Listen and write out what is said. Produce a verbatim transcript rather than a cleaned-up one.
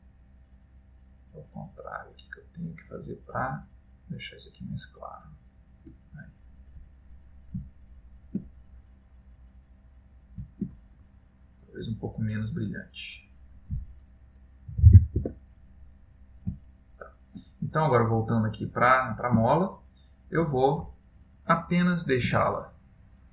É o contrário aqui que eu tenho que fazer para deixar isso aqui mais claro. Aí. Talvez um pouco menos brilhante. Tá. Então agora voltando aqui para a mola, eu vou apenas deixá-la